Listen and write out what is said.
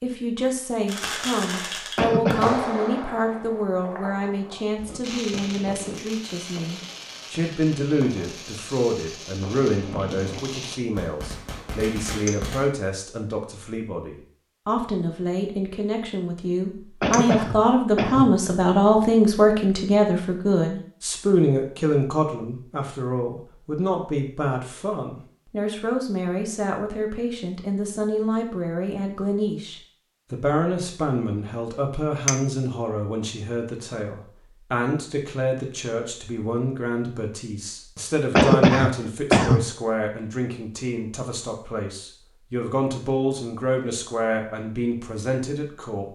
If you just say, "Come," I will come from any part of the world where I may chance to be when the message reaches me. She had been deluded, defrauded, and ruined by those wicked females, Lady Selina Protest and Dr. Fleabody. Often of late, in connection with you, I have thought of the promise about all things working together for good. Spooning at Killancodlem, after all, would not be bad fun. Nurse Rosemary sat with her patient in the sunny library at Gleneesh. The Baroness Banmann held up her hands in horror when she heard the tale, and declared the church to be one grand bêtise. Instead of dining out in Fitzroy Square and drinking tea in Tavistock Place, you have gone to balls in Grosvenor Square and been presented at court.